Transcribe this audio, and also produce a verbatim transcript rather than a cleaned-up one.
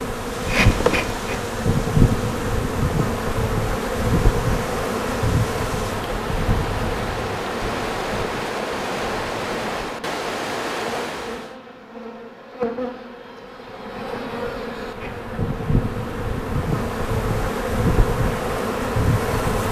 (no speech)